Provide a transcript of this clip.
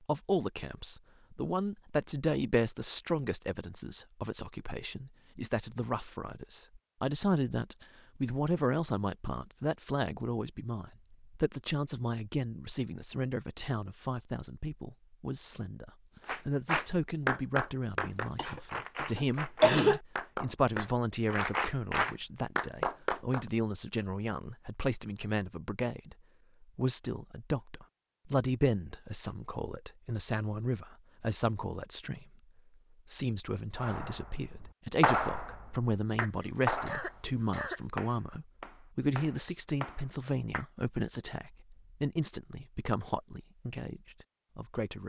Of all the camps, the one that today bears the strongest evidences of its occupation is that of the Rough Riders. I decided that, with whatever else I might part, that flag would always be mine, that the chance of my again receiving the surrender of a town of 5,000 people was slender, and that this token would be wrapped around me in my coffin. To him, Wood, in spite of his volunteer rank of colonel, which that day, owing to the illness of General Young, had placed him in command of a brigade, was still a doctor. Bloody Bend, as some call it, in the San Juan River, as some call that stream, seems to have entirely disappeared. At 8 o'clock, from where the main body rested, 2 miles from Coamo, we could hear the 16th Pennsylvania open its attack, and instantly become hotly engaged. Of greater